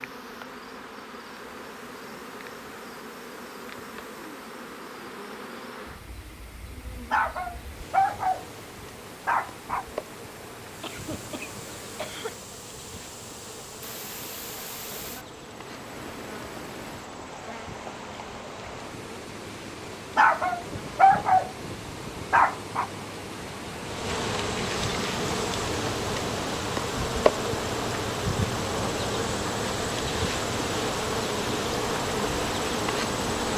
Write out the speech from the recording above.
(no speech)